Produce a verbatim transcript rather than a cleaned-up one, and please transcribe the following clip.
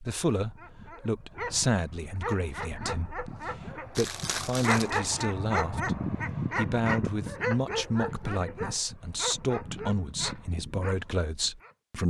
The fuller looked sadly and gravely at him, but finding that he still laughed, he bowed with much mock politeness and stalked onwards in his borrowed clothes. From